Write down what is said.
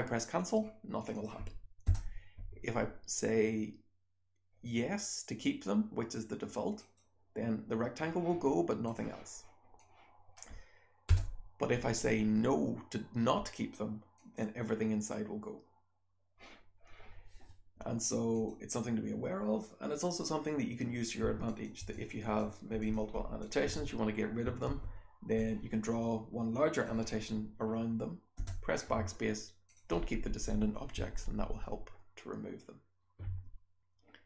I press cancel, nothing will happen. If I say yes to keep them, which is the default, then the rectangle will go, but nothing else. But if I say no to not keep them, then everything inside will go. And so it's something to be aware of, and it's also something that you can use to your advantage. That if you have maybe multiple annotations, you want to get rid of them, then you can draw one larger annotation around them, press backspace, don't keep the descendant objects, and that will help to remove them.